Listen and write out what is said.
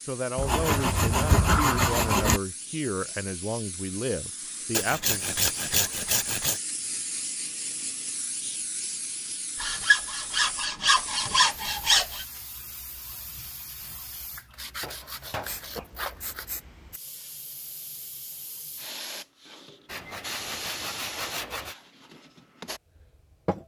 So that although we cannot fear one another here and as long as we live, the aftermath.